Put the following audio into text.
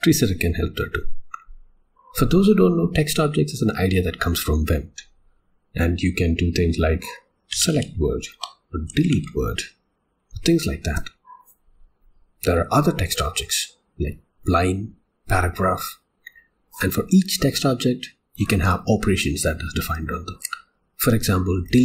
Treeserver can help there too. For those who don't know, text objects is an idea that comes from Vim. And you can do things like select word or delete word, things like that. There are other text objects like line, paragraph, and for each text object, you can have operations that is defined on them. For example,